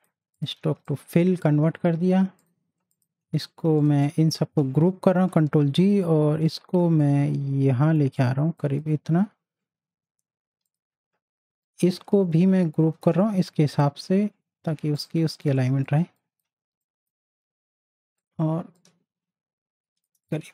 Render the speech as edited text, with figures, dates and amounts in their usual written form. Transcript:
Stock to fill convert कर दिया। इसको मैं इन सबको ग्रुप कर रहा हूँ कंट्रोल जी, और इसको मैं यहाँ लेके आ रहा हूँ करीब इतना। इसको भी मैं ग्रुप कर रहा हूँ इसके हिसाब से, ताकि उसकी अलाइनमेंट रहे। और करीब